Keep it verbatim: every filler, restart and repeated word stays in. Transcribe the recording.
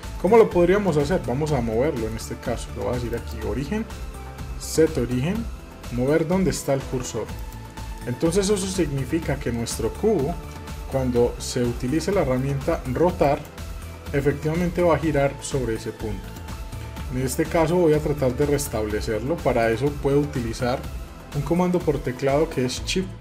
¿Cómo lo podríamos hacer? Vamos a moverlo en este caso. Lo voy a decir aquí, origen, set origen, mover donde está el cursor. Entonces eso significa que nuestro cubo, cuando se utilice la herramienta rotar, efectivamente va a girar sobre ese punto. En este caso voy a tratar de restablecerlo. Para eso puedo utilizar un comando por teclado que es Shift